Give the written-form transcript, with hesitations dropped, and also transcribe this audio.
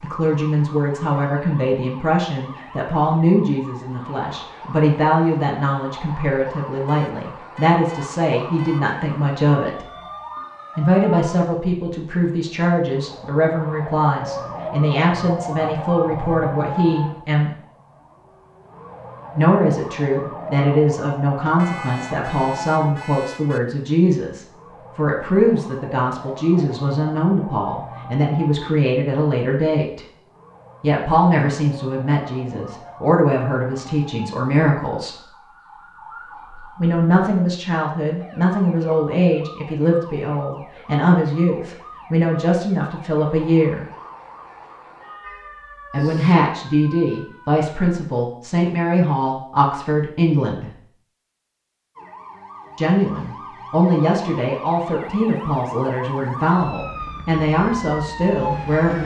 The clergyman's words, however, convey the impression that Paul knew Jesus in the flesh, but he valued that knowledge comparatively lightly. That is to say, he did not think much of it. Invited by several people to prove these charges, the Reverend replies, in the absence of any full report of what nor is it true that it is of no consequence that Paul seldom quotes the words of Jesus, for it proves that the gospel Jesus was unknown to Paul, and that he was created at a later date. Yet Paul never seems to have met Jesus, or to have heard of his teachings or miracles. We know nothing of his childhood, nothing of his old age, if he lived to be old, and of his youth. We know just enough to fill up a year. Edwin Hatch, D.D., Vice Principal, St. Mary Hall, Oxford, England. Genuine. Only yesterday, all 13 of Paul's letters were infallible, and they are so still, wherever